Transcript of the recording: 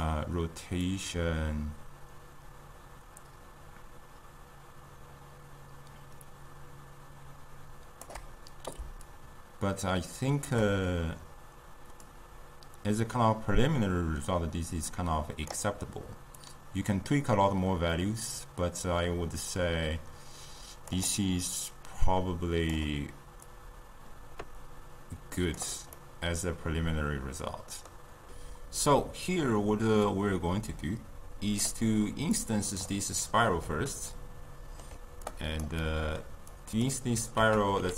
rotation but I think as a kind of preliminary result, this is kind of acceptable. You can tweak a lot more values, but I would say this is probably good as a preliminary result. So here what we're going to do is to instance this spiral first, and to instance this spiral, let's